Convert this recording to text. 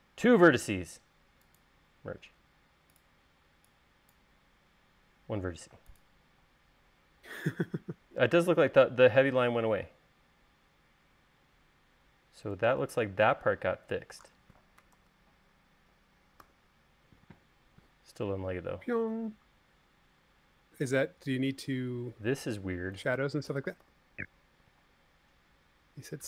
2 vertices. Merge. 1 vertice. It does look like the heavy line went away. So that looks like that part got fixed. Still don't like it though. Pyong. Is that, do you need to... This is weird. Shadows and stuff like that? You said